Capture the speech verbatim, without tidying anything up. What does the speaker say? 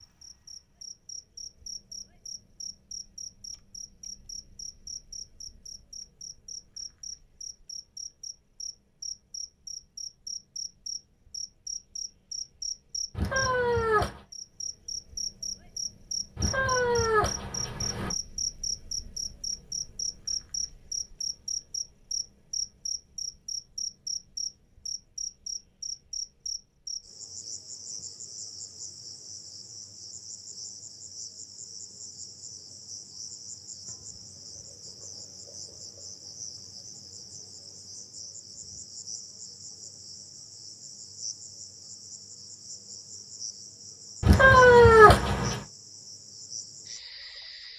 (no speech)